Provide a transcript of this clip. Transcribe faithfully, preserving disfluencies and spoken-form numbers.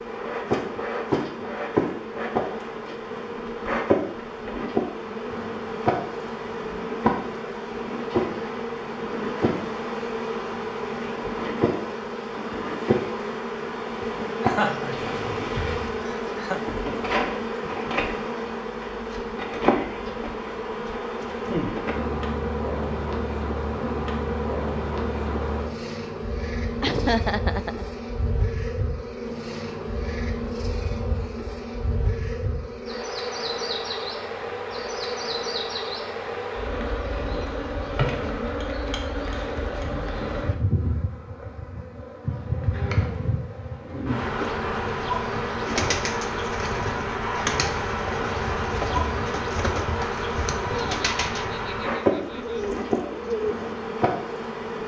(no speech)